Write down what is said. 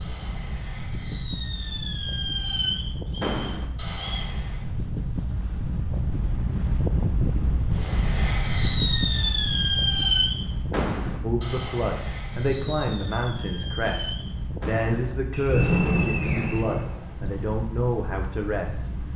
moves the flood, and they climb the mountain's crest. Theirs is the curse of the gypsy blood, and they don't know how to rest.